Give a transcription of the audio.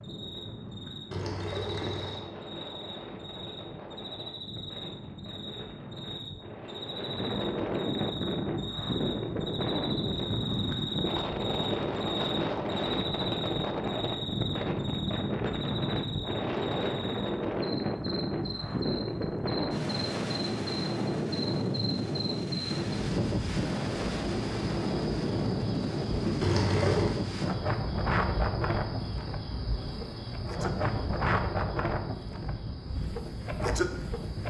(no speech)